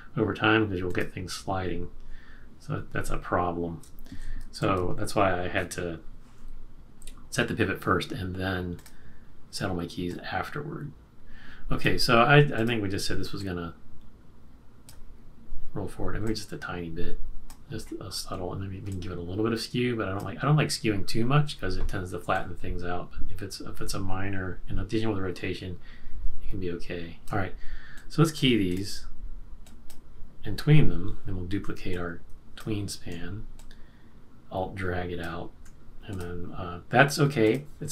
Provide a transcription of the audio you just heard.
over time because you'll get things sliding. So that's a problem. So that's why I had to set the pivot first and then settle my keys afterward. Okay, so I think we just said this was gonna roll forward. Maybe just a tiny bit, just a subtle, and then we can give it a little bit of skew. But I don't like skewing too much because it tends to flatten things out. But if it's a minor, in addition with rotation, it can be okay. All right, so let's key these and tween them, and we'll duplicate our tween span. Alt drag it out, and then that's okay.